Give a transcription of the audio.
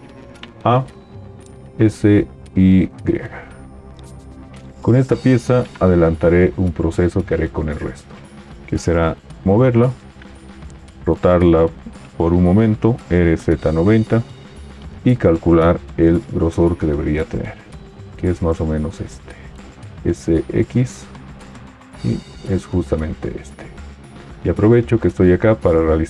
A, S y D. Con esta pieza adelantaré un proceso que haré con el resto, que será moverla, rotarla por un momento, RZ90, y calcular el grosor que debería tener, que es más o menos este, SX, y es justamente este. Y aprovecho que estoy acá para realizar